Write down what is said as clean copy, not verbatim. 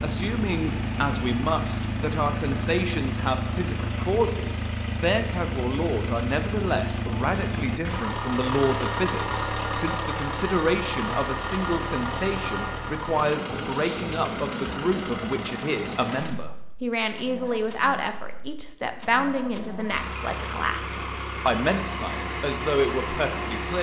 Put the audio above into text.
Assuming, as we must, that our sensations have physical causes, their causal laws are nevertheless radically different from the laws of physics, since the consideration of a single sensation requires the breaking up of the group of which it is a member. He ran easily without effort, each step bounding into the next like a blast. I meant science as though it were perfectly clear